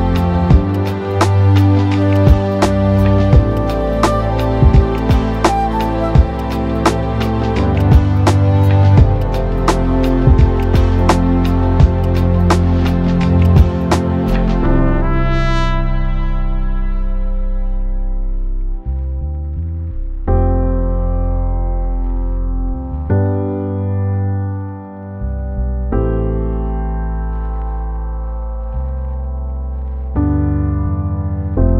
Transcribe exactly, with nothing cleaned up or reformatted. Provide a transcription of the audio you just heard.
(no speech)